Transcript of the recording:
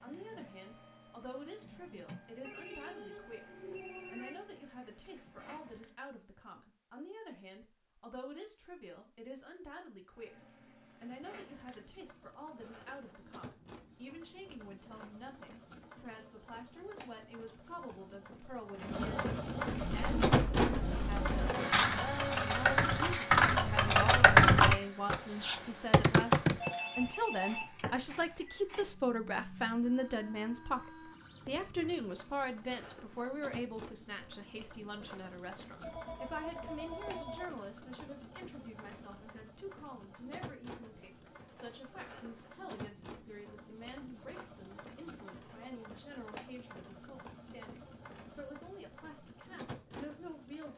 On the other hand, although it is trivial, it is undoubtedly queer, and I know that you have a taste for all that is out of the common. On the other hand, although it is trivial, it is undoubtedly queer, and I know that you have a taste for all that is out of the common. Even shaking would tell you nothing, for as the plaster was wet, it was probable that the pearl would adhere to it. Yes, Cat said. Well, you can have it all your way, Watson, he said at last. Until then, I should like to keep this photograph found in the dead man's pocket. The afternoon was far advanced before we were able to snatch a hasty luncheon at a restaurant. If I had come in here as a journalist, I should have interviewed myself and had 2 columns in every evening paper. Such a fact must tell against the theory that the man who breaks them is influenced by any general hatred of a public scandal. For it was only a plaster cast, and of no real